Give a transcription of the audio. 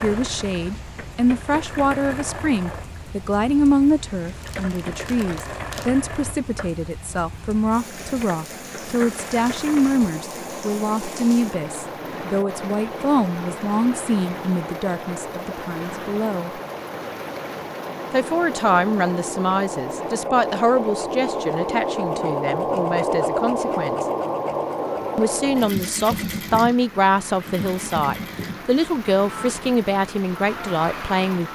Here was shade and the fresh water of a spring that, gliding among the turf under the trees, thence precipitated itself from rock to rock till its dashing murmurs were lost in the abyss, though its white foam was long seen amid the darkness of the pines below. They for a time run the surmises, despite the horrible suggestion attaching to them almost as a consequence. Was soon on the soft, thymy grass of the hillside, the little girl frisking about him in great delight, playing with